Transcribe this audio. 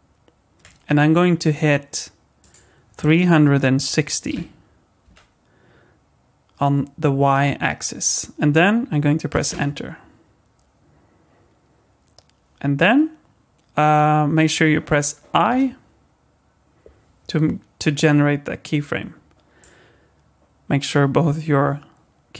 And I'm going to hit 360 on the y-axis. And then I'm going to press enter. And then make sure you press I to generate the keyframe. Make sure both your